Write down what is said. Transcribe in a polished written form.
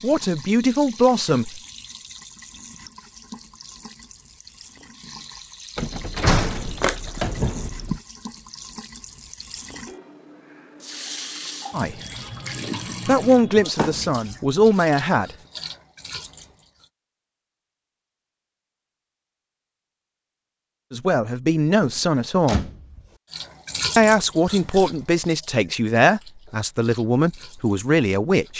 What a beautiful blossom! Hi. That one glimpse of the sun was all Maya had. As well have been no sun at all. "May I ask what important business takes you there?" asked the little woman, who was really a witch.